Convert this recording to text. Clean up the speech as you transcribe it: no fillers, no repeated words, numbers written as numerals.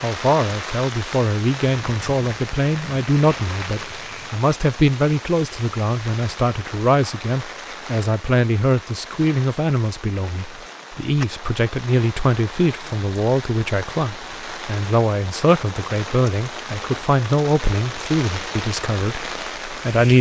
How far I fell before I regained control of the plane, I do not know, but I must have been very close to the ground when I started to rise again, as I plainly heard the squealing of animals below me. The eaves projected nearly 20 feet from the wall to which I clung, and though I encircled the great building, I could find no opening through it to be discovered, and I needed